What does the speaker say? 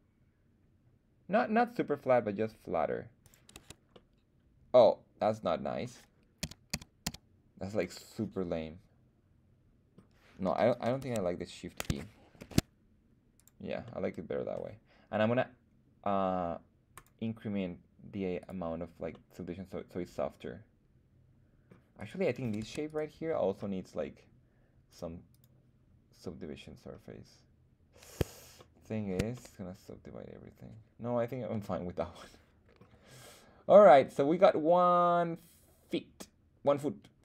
Not super flat, but just flatter. Oh, that's not nice. That's like super lame. No, I don't think I like this shift key. Yeah, I like it better that way. And I'm gonna increment the amount of like subdivision so it's softer. Actually, I think this shape right here also needs like some subdivision surface. Thing is, it's gonna subdivide everything. No, I think I'm fine with that one. All right, so we got 1 foot.